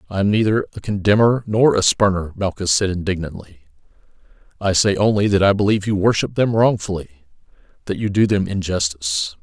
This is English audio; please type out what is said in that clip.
I am neither a condemner nor a spurner, Malchus said indignantly. I say only that I believe you worship them wrongfully, that you do them injustice.